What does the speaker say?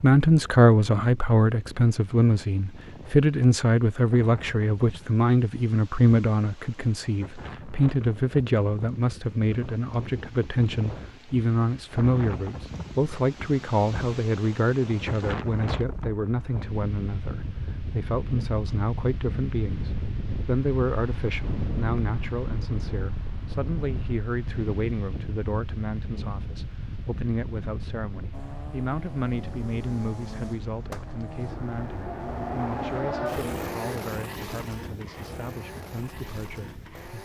Manton's car was a high-powered, expensive limousine, fitted inside with every luxury of which the mind of even a prima donna could conceive, painted a vivid yellow that must have made it an object of attention even on its familiar routes. Both liked to recall how they had regarded each other when as yet they were nothing to one another. They felt themselves now quite different beings. Then they were artificial, now natural and sincere. Suddenly he hurried through the waiting room to the door to Manton's office, opening it without ceremony. The amount of money to be made in the movies had resulted, in the case of Manton, in the luxurious equipment of all the various departments of his establishment. Ben's departure